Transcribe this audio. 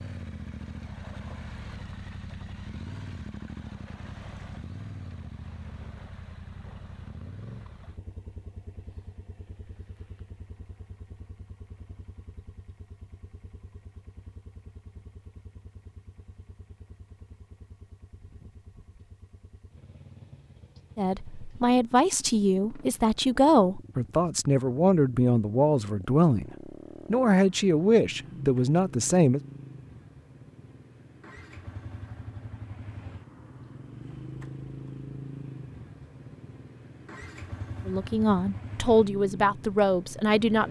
My advice to you is that you go. Her thoughts never wandered beyond the walls of her dwelling, nor had she a wish that was not the same as... Looking on, told you was about the robes, and I do not